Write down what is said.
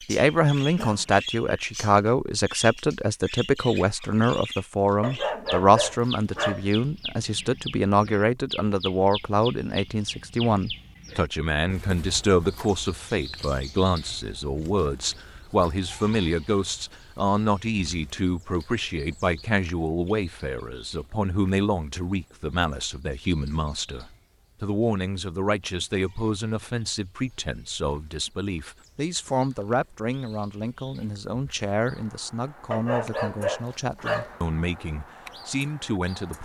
The Abraham Lincoln statue at Chicago is accepted as the typical Westerner of the Forum, the Rostrum, and the Tribune, as he stood to be inaugurated under the war cloud in 1861. Such a man can disturb the course of fate by glances or words, while his familiar ghosts are not easy to propitiate by casual wayfarers upon whom they long to wreak the malice of their human master. To the warnings of the righteous they oppose an offensive pretense of disbelief. These formed the wrapped ring around Lincoln in his own chair in the snug corner of the congressional chat room. Making seemed to enter the